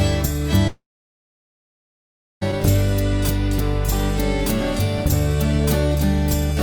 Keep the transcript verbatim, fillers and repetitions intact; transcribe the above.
(no speech)